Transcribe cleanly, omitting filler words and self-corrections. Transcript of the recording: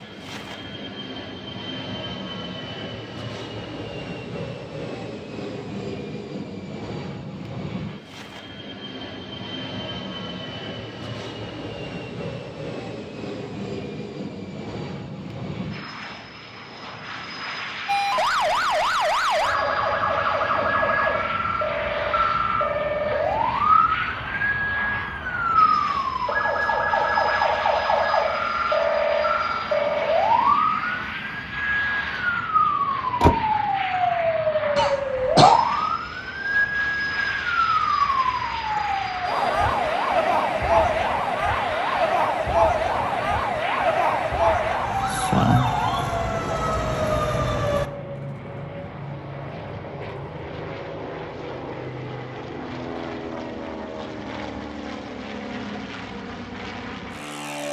(no speech)